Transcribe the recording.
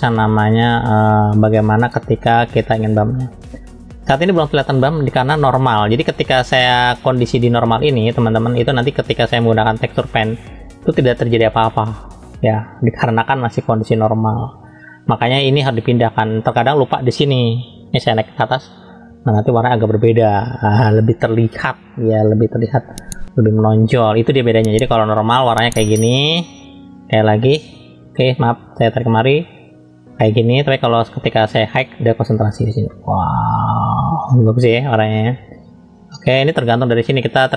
namanya bagaimana ketika kita ingin bumpnya. Saat ini belum kelihatan bump karena normal. Jadi ketika saya kondisi di normal ini teman-teman, itu nanti ketika saya menggunakan tekstur pen itu tidak terjadi apa-apa ya, dikarenakan masih kondisi normal. Makanya ini harus dipindahkan. Terkadang lupa di sini. Ini saya naik ke atas, nah nanti warnanya agak berbeda, lebih terlihat ya, lebih menonjol. Itu dia bedanya. Jadi kalau normal warnanya kayak gini, kayak lagi, oke maaf saya tarik kemari kayak gini. Tapi kalau ketika saya hike dia konsentrasi di sini. Wow, bagus ya warnanya. Oke, ini tergantung dari sini, kita